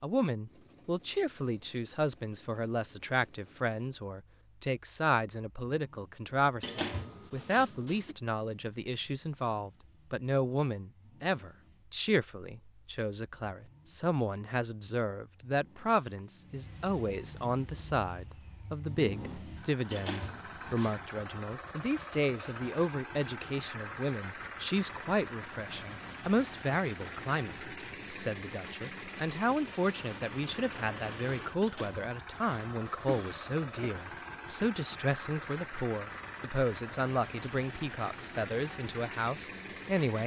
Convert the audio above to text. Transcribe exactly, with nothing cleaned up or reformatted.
A woman will cheerfully choose husbands for her less attractive friends or take sides in a political controversy without the least knowledge of the issues involved. But no woman ever cheerfully chose a Claret. Someone has observed that Providence is always on the side of the big dividends, remarked Reginald. In these days of the over-education of women, she's quite refreshing. A most variable climate, said the Duchess, and how unfortunate that we should have had that very cold weather at a time when coal was so dear, so distressing for the poor. Suppose it's unlucky to bring peacock's feathers into a house. Anyway,